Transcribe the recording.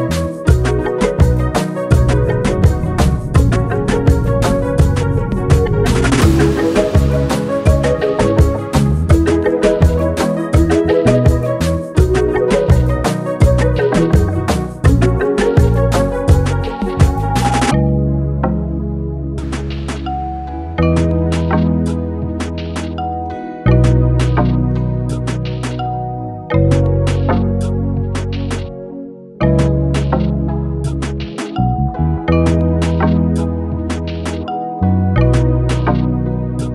(no speech)